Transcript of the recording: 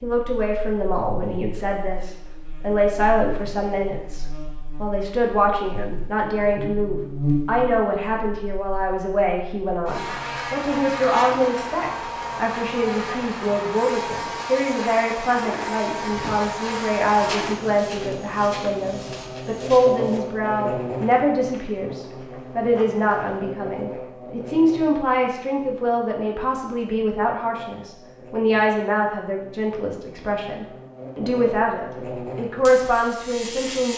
He looked away from them all when he had said this, and lay silent for some minutes, while they stood watching him, not daring to move. "I know what happened here while I was away," he went on. "What does Mr. Osmond expect, after she has refused Lord Wolverton? It is a very pleasant sight, when Tom's blue gray eyes as he glances at the house windows, but folds in his brow, never disappears. But it is not unbecoming. It seems to imply a strength of will that may possibly be without harshness, when the eyes and mouth have their gentlest expression. Do without it. It corresponds to an essential